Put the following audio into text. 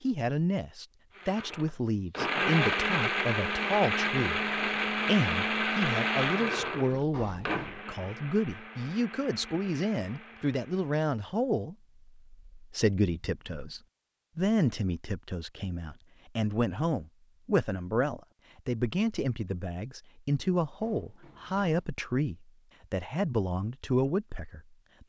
He had a nest thatched with leaves in the top of a tall tree, and he had a little squirrel wife called Goody. "You could squeeze in through that little round hole," said Goody Tiptoes. Then Timmy Tiptoes came out and went home with an umbrella. They began to empty the bags into a hole high up a tree that had belonged to a woodpecker.